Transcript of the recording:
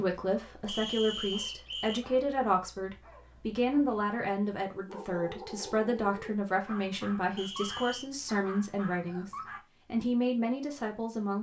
Wycliffe, a secular priest, educated at Oxford, began in the latter end of Edward III to spread the doctrine of Reformation by his discourses, sermons, and writings, and he made many disciples among